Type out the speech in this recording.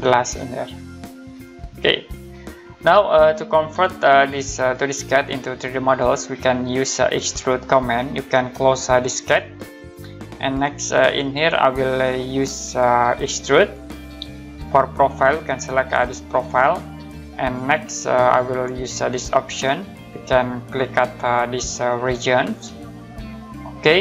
glass in here. Okay, now to convert this 2D sketch into 3D models, we can use extrude command. You can close this sketch, and next in here I will use extrude. For profile, you can select this profile, and next I will use this option. You can click at this region. Okay,